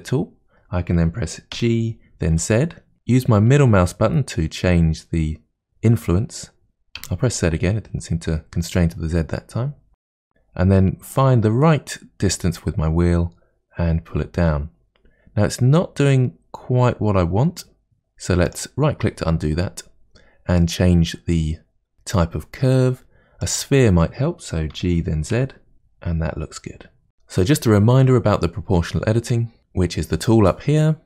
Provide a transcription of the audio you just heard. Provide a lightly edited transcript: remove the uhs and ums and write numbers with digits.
tool. I can then press G, then Z. Use my middle mouse button to change the influence. I'll press Z again, it didn't seem to constrain to the Z that time. And then find the right distance with my wheel and pull it down. Now it's not doing quite what I want, so let's right click to undo that and change the type of curve. A sphere might help, so G then Z, and that looks good. So just a reminder about the proportional editing, which is the tool up here.